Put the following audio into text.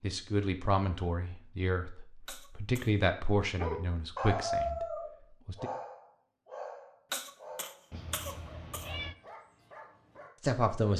this goodly promontory, the earth, particularly that portion of it known as quicksand, was Step off the